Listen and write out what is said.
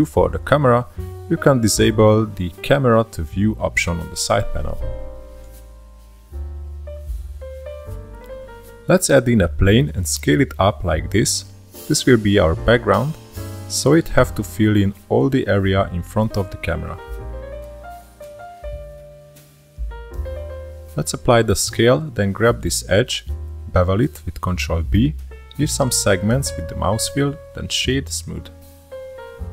For the camera, you can disable the camera to view option on the side panel. Let's add in a plane and scale it up like this. This will be our background, so it have to fill in all the area in front of the camera. Let's apply the scale, then grab this edge, bevel it with Ctrl B, give some segments with the mouse wheel, then shade smooth.